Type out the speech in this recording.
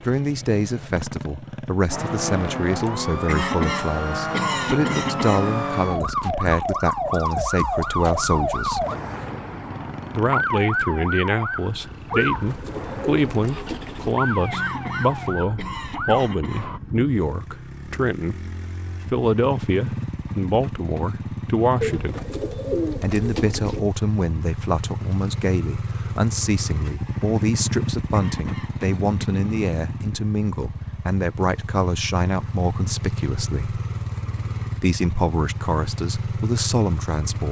During these days of festival, the rest of the cemetery is also very full of flowers, but it looks dull and colourless compared with that corner sacred to our soldiers. The route lay through Indianapolis, Dayton, Cleveland, Columbus, Buffalo, Albany, New York, Trenton, Philadelphia, and Baltimore to Washington. And in the bitter autumn wind they flutter almost gaily, unceasingly, all these strips of bunting, they wanton in the air, intermingle, and their bright colours shine out more conspicuously. These impoverished choristers, with a solemn transport,